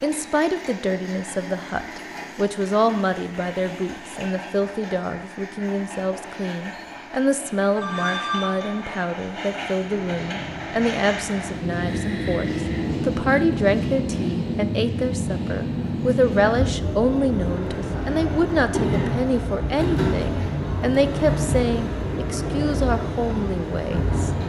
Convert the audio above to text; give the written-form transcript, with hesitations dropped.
In spite of the dirtiness of the hut, which was all muddied by their boots and the filthy dogs licking themselves clean, and the smell of marsh mud and powder that filled the room, and the absence of knives and forks, the party drank their tea and ate their supper with a relish only known to us, and they would not take a penny for anything, and they kept saying, "Excuse our homely ways."